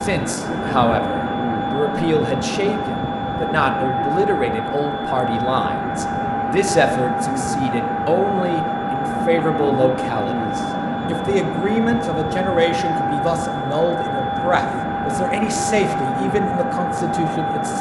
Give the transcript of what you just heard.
Since, however, the repeal had shaken, but not obliterated old party lines, this effort succeeded only in favorable localities. If the agreement of a generation could be thus annulled in a breath, was there any safety even in the Constitution itself?